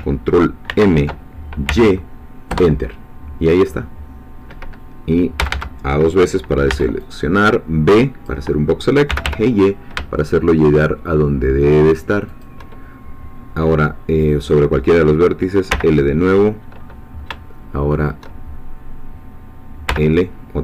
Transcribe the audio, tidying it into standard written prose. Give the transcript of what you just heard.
control M, Y, enter, y ahí está. Y A 2 veces para deseleccionar, B para hacer un box select, G y Y para hacerlo llegar a donde debe estar. Ahora sobre cualquiera de los vértices, L de nuevo, ahora L